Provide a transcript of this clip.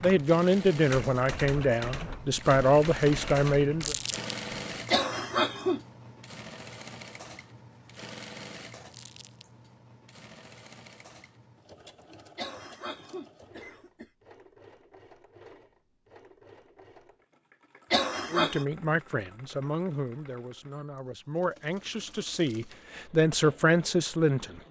They had gone into dinner when I came down, despite all the haste I made in to meet my friends, among whom there was none I was more anxious to see than Sir Francis Linton,